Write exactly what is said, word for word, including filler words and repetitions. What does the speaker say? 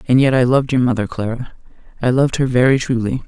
And yet I loved your mother, Clara. I loved her very truly.